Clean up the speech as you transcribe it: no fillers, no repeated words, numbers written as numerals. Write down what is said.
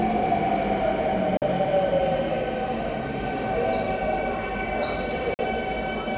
(no speech)